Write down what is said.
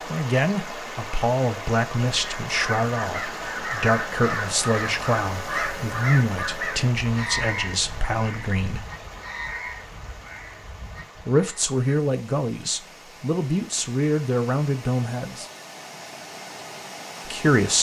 And again, a pall of black mist to enshroud it all. A dark curtain of sluggish cloud, with moonlight tinging its edges pallid green. Rifts were here like gullies. Little buttes reared their rounded dome heads. Curious